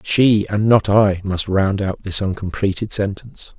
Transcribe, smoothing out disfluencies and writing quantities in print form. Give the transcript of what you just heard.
She and not I must round out this uncompleted sentence.